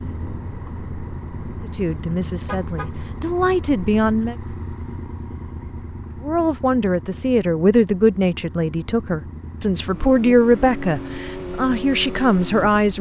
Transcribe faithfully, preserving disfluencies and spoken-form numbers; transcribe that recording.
To Missus Sedley, delighted beyond measure. Whirl of wonder at the theatre, whither the good-natured lady took her. For poor dear Rebecca. Ah, here she comes, her eyes